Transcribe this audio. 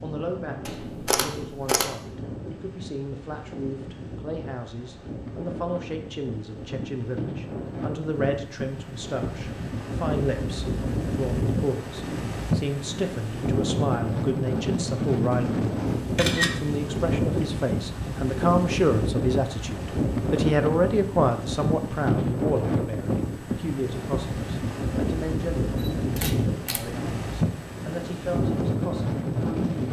On the low back to one side, we could be seeing the flat-roofed clay houses and the funnel-shaped chimneys of the Chechen village, under the red trimmed moustache. Fine lips, drawn with corners, seemed stiffened into a smile of good-natured supple writhing, evident from the expression of his face and the calm assurance of his attitude that he had already acquired the somewhat proud and warlike bearing peculiar to Cossacks, and to men generally, and that he felt he was a Cossack.